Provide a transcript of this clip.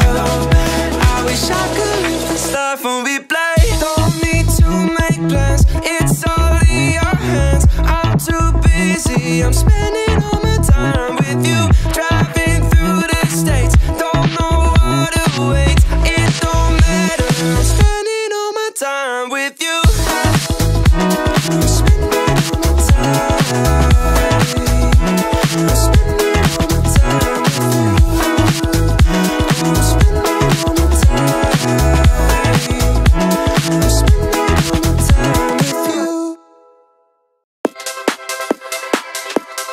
I wish I could live this life on replay. Don't need to make plans, it's all in your hands. I'm too busy, I'm spending all my time with you. Driving through the States, don't know what awaits. It don't matter, I'm spending all my time with you. I'm spending all my time. I'm spending all my time with you. I'm spending all my time. I'm spending all my time with you.